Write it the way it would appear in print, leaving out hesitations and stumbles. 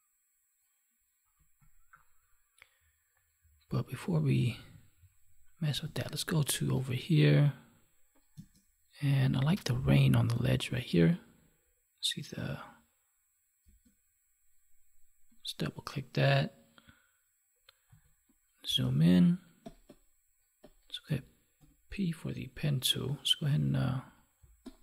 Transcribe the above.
But before we mess with that, let's go to over here. And I like the rain on the ledge right here. See the, let's double click that. Zoom in. Let's go ahead, P for the pen tool. Let's go ahead and